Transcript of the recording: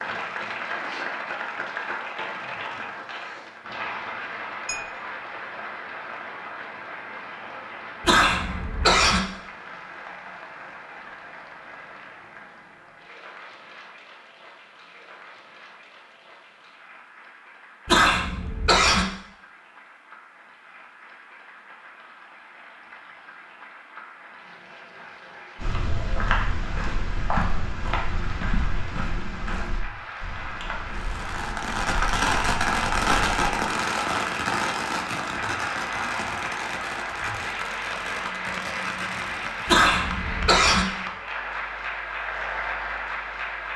(no speech)